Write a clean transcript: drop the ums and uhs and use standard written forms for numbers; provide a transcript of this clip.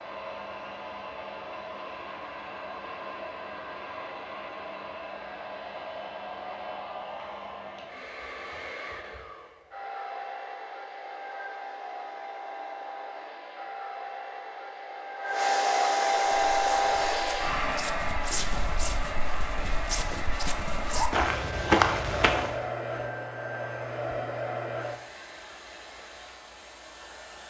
(no speech)